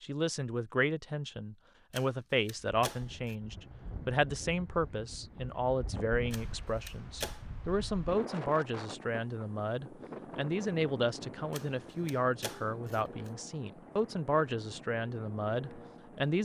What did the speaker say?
She listened with great attention and with a face that often changed, but had the same purpose in all its varying expressions. There were some boats and barges astrand in the mud, and these enabled us to come within a few yards of her without being seen.